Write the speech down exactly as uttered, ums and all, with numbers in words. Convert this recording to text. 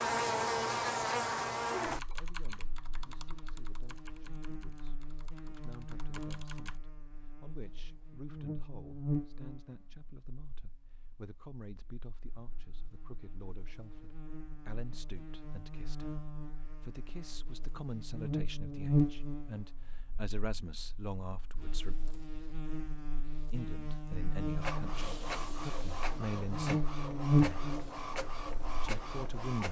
And I was younger, we still see the dark chapel woods which mount up to the vast summit, on which, roofed and whole, stands that chapel of the Martyr, where the comrades beat off the archers of the crooked Lord of Shalford. Alan stooped and kissed her, for the kiss was the common salutation of the age, and, as Erasmus long afterwards re- England than in any other country, quickly, male in sight, shall pour to window